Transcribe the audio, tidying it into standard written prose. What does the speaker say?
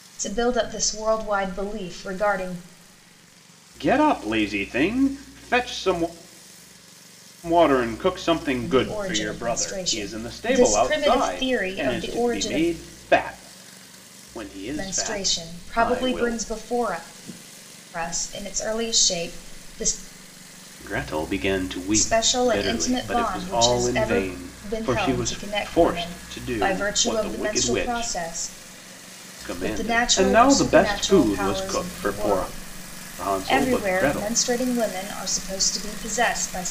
to build up this worldwide belief regarding... Get up, lazy thing. Fetch some water and cook something good for your brother. He is in the stable outside. This primitive theory of the origin of fat. When he is menstruation probably brings before us, in its earliest shape, this Gretel began to weep special and intimate bond which has ever been held to connect women by virtue of the menstrual process with the natural and now the best food was cooked for poor Hansel. Everywhere, menstruating women are supposed to be possessed by